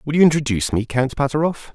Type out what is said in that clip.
Will you introduce me, Count Pateroff?